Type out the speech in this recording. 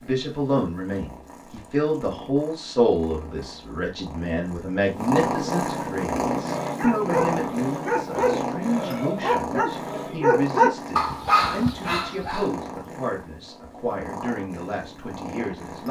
Bishop alone remained. He filled the whole soul of this wretched man with a magnificent praise. Came over him at once a strange emotion which he resisted, and to which he opposed the hardness acquired during the last 20 years of his life.